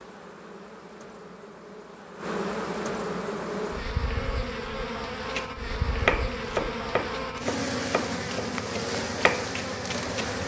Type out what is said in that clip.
(no speech)